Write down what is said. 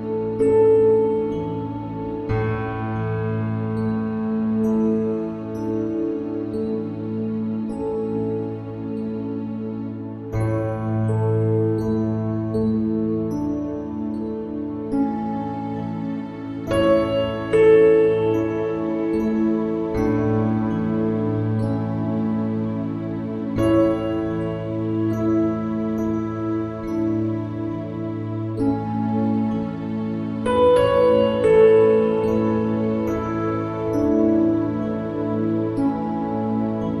(no speech)